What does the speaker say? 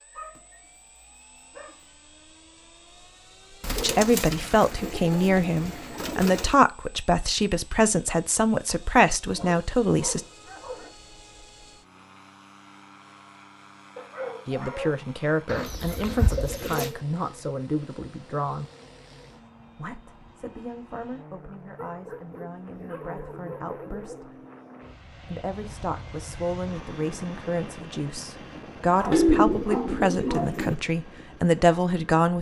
which everybody felt who came near him, and the talk which Bathsheba's presence had somewhat suppressed was now totally of the Puritan character. An inference of this kind could not so indubitably be drawn. "What?" said the young farmer, opening her eyes and drawing in her breath for an outburst. And every stalk was swollen with the racing currents of juice. God was palpably present in the country, and the devil had gone with